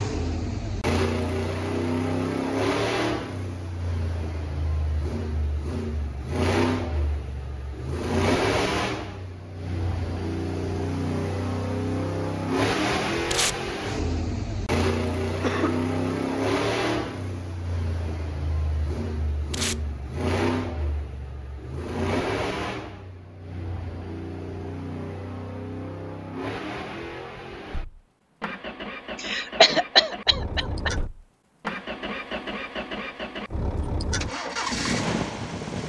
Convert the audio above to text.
(no speech)